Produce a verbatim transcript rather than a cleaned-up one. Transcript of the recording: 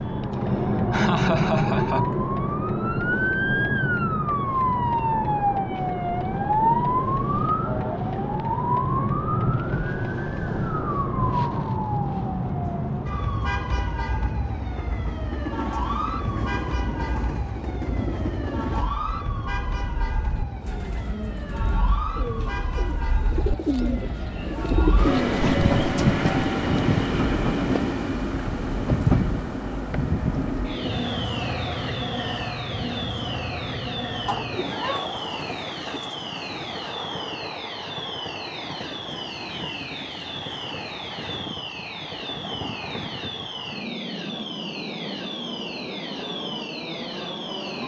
(no speech)